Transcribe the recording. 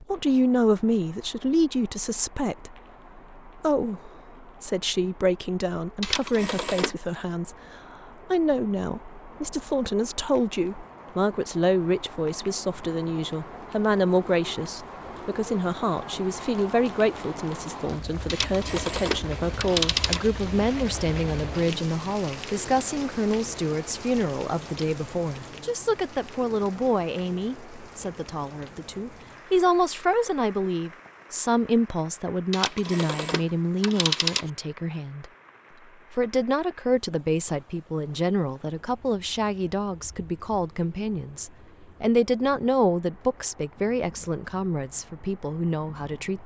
What do you know of me that should lead you to suspect—" "Oh," said she, breaking down, and covering her face with her hands, "I know now. Mr. Thornton has told you." Margaret's low, rich voice was softer than usual, her manner more gracious, because in her heart she was feeling very grateful to Mrs. Thornton for the courteous attention of her call. A group of men were standing on the bridge in the hollow, discussing Colonel Stuart's funeral of the day before. "Just look at that poor little boy, Amy," said the taller of the two. "He's almost frozen, I believe." Some impulse that would not be denied made him lean over and take her hand. For it did not occur to the Bayside people in general that a couple of shaggy dogs could be called companions, and they did not know that books make very excellent comrades for people who know how to treat them.